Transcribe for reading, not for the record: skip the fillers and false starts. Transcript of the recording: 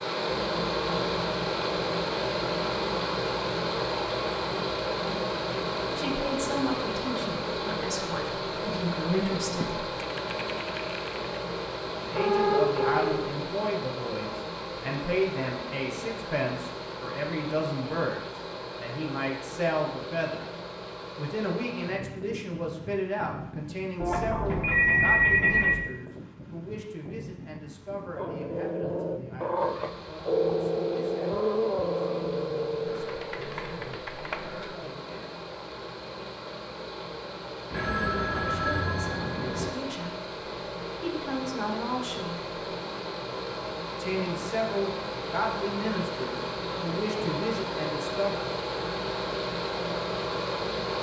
She paid so much attention to Escort that he grew interested. The agent of the island employed the boys and paid them a sixpence for every dozen birds, that he might sell the feathers. Within a week, an expedition was fitted out, containing several godly ministers who wished to visit and discover the inhabitants of the island. But also this effort was used to discover Escort and where he lived. I am not sure of myself in this future. He becomes not at all sure. Containing several godly ministers who wished to visit and discover